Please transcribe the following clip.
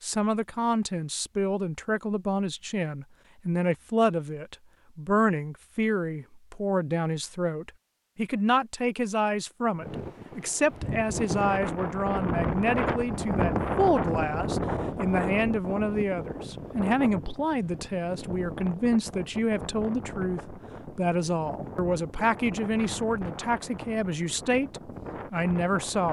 Some of the contents spilled and trickled upon his chin, and then a flood of it, burning fury, poured down his throat. He could not take his eyes from it, except as his eyes were drawn magnetically to that full glass in the hand of one of the others. And having applied the test, we are convinced that you have told the truth. That is all. There was a package of any sort in the taxicab, as you state? I never saw it.